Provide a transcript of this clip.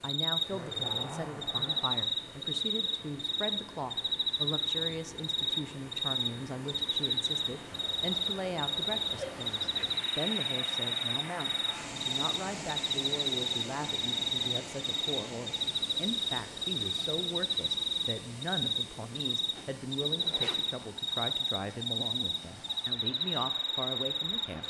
I now filled the kettle and set it upon the fire, and proceeded to spread the cloth, the luxurious institution of Charmian's on which she insisted, and to lay out the breakfast things. Then the horse said, "Now mount. Do not ride back to the warriors who laugh at you because you have such a poor horse." In fact, he was so worthless that none of the Pawnees had been willing to take the trouble to try to drive him along with them. Now lead me off far away from the camp,